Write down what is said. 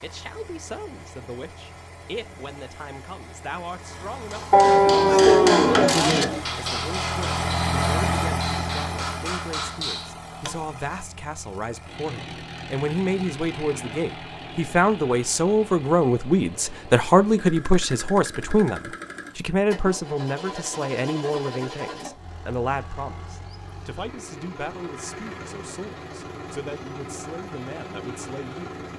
It shall be so, said the witch, if, when the time comes, thou art strong enough to he saw a vast castle rise before him, and when he made his way towards the gate, he found the way so overgrown with weeds that hardly could he push his horse between them. She commanded Percival never to slay any more living things, and the lad promised. To fight is to do battle with spears or swords, so that you would slay the man that would slay you.